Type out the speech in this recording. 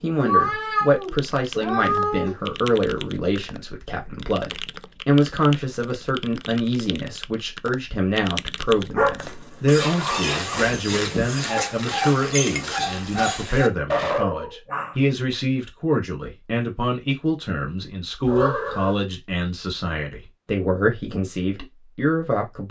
He wondered what precisely might have been her earlier relations with Captain Blood, and was conscious of a certain uneasiness which urged him now to probe the matter. Their own schools graduate them at a maturer age and do not prepare them for college. He is received cordially and upon equal terms in school, college, and society. They were, he conceived, irrevocably